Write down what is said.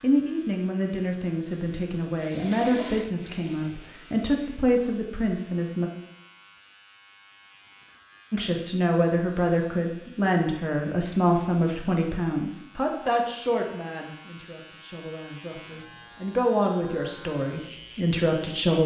In the evening, when the dinner things had been taken away, a matter of business came up, and took the place of the prince and his mother, anxious to know whether her brother could lend her a small sum of 20 pounds. "Cut that short, man," interrupted Chauvelin, gruffly. "And go on with your story."